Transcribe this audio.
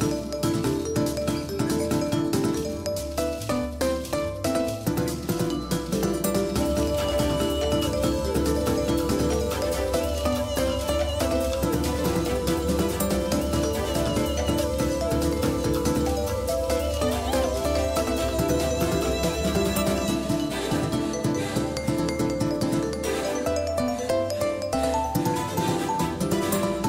(no speech)